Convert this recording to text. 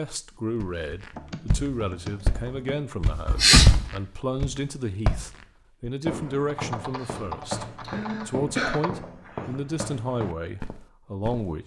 The west grew red. The two relatives came again from the house and plunged into the heath in a different direction from the first, towards a point in the distant highway along which